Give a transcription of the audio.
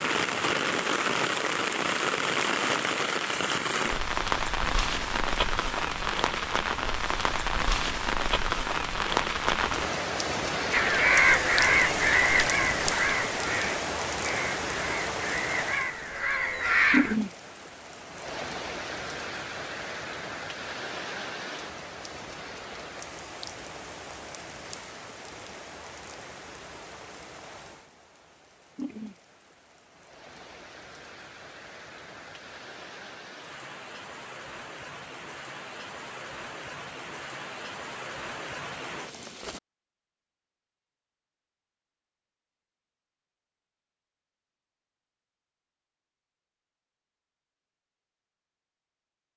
(no speech)